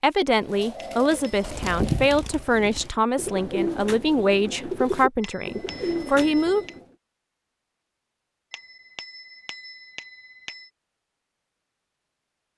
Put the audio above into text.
Evidently, Elizabethtown failed to furnish Thomas Lincoln a living wage from carpentering, for he moved